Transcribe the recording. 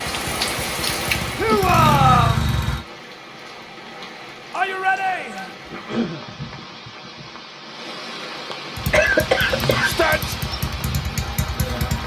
Are you ready? Start!